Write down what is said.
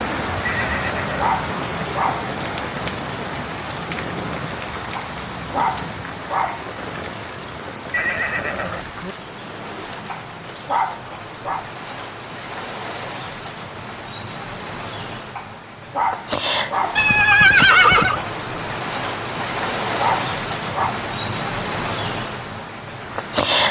(no speech)